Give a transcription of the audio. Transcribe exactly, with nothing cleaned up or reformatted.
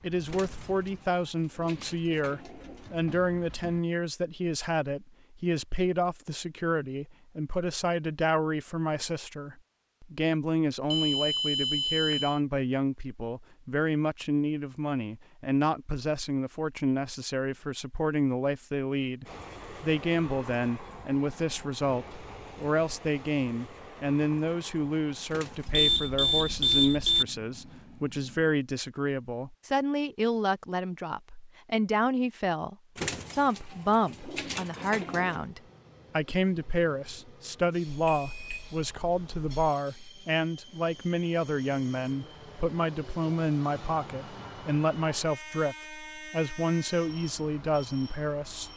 It is worth forty thousand francs a year, and during the ten years that he has had it, he has paid off the security and put aside a dowry for my sister. Gambling is only likely to be carried on by young people, very much in need of money, and not possessing the fortune necessary for supporting the life they lead. They gamble then, and with this result, or else they gain, and then those who lose serve to pay for their horses and mistresses, which is very disagreeable. Suddenly, ill luck let him drop, and down he fell, thump, bump, on the hard ground. I came to Paris, studied law, was called to the bar, and, like many other young men, put my diploma in my pocket, and let myself drift, as one so easily does in Paris.